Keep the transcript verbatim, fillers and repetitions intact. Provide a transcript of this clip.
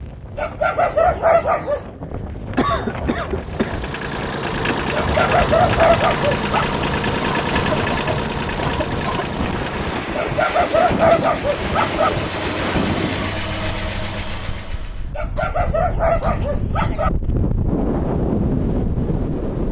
(no speech)